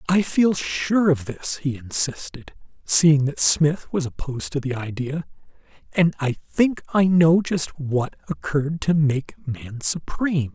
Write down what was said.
"I feel sure of this," he insisted, seeing that Smith was opposed to the idea. "And I think I know just what occurred to make man supreme.